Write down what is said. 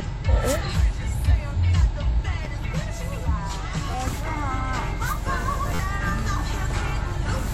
(no speech)